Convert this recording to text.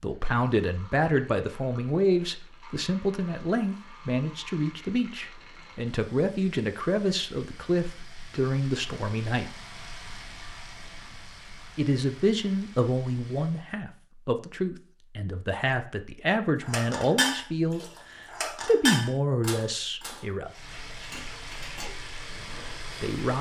Though pounded and battered by the foaming waves, the simpleton at length managed to reach the beach, and took refuge in a crevice of the cliff during the stormy night. It is a vision of only one half of the truth, and of the half that the average man always feels to be more or less irrelevant. They